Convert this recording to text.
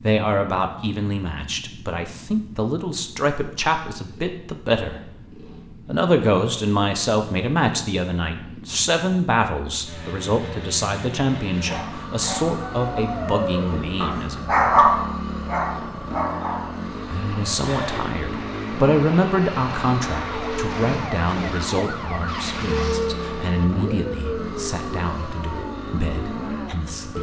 They are about evenly matched, but I think the little striped chap is a bit the better. Another ghost and myself made a match the other night. 7 battles, the result to decide the championship. A sort of a bugging name, as it were. I was somewhat tired, but I remembered our contract to write down the result of our experiences, and immediately sat down to do bed and sleep.